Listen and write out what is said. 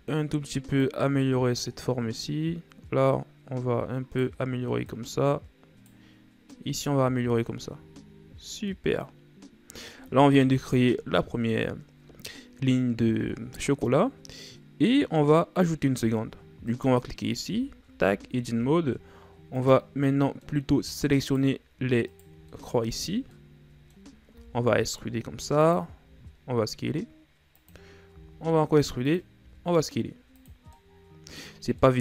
un tout petit peu améliorer cette forme ici. Là, on va un peu améliorer comme ça. Ici, on va améliorer comme ça. Super. Là, on vient de créer la première ligne de chocolat. Et on va ajouter une seconde. Du coup, on va cliquer ici. Tac, Edit Mode. On va maintenant plutôt sélectionner les croix ici. On va extruder comme ça. On va scaler. On va encore extruder. On va scaler. C'est pas